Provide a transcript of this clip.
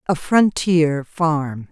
A frontier farm.